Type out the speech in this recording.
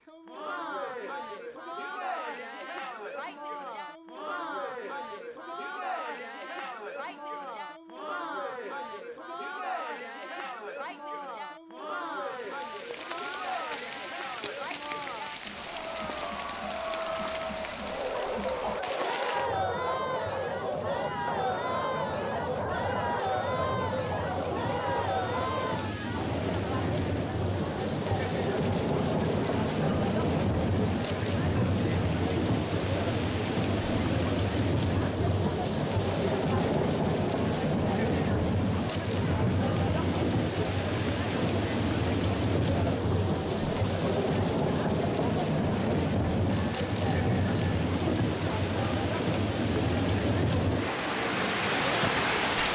Come on.